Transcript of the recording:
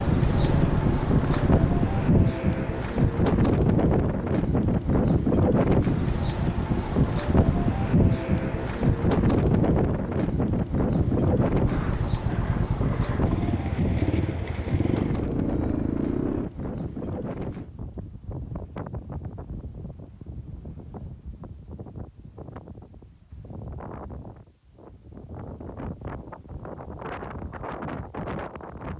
(no speech)